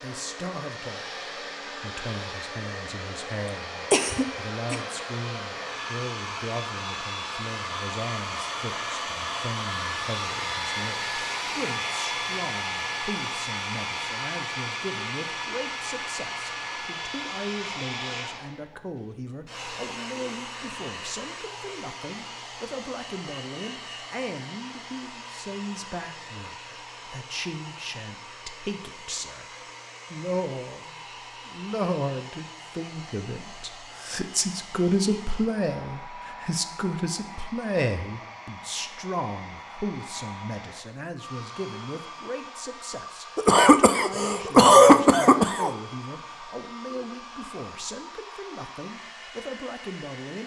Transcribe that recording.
They startled her. He twined his hands in his hair. With a loud scream, rolled groveling upon the floor, his arms fixed and firmly covered his lips. Good, strong, wholesome medicine, as was given with great success to 2 Irish labourers and a coal heaver only a week before, sent them for nothing, with a blacking bottle in, and he sends back word that she shall take it, sir. Lord, to think of it. It's as good as a play, as good as a play. Strong, wholesome medicine, as was given with great success. Only a week before, sent them for nothing, with a blacking bottle in,